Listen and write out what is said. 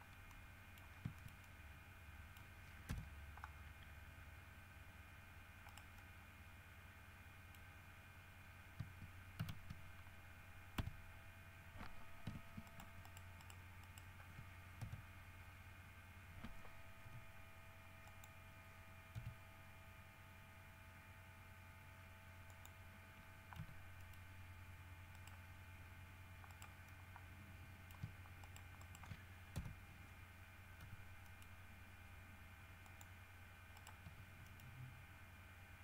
(no speech)